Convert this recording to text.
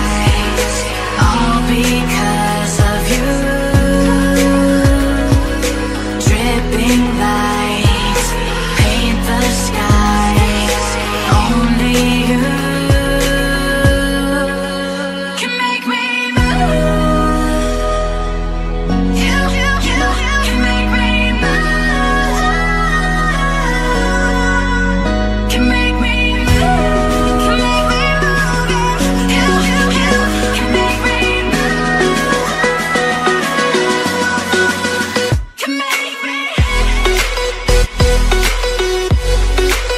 all because of you. Dripping lights paint the sky, only you can make me move. You can make me move. Can make me move. Can make me move. You can make me move. Can make me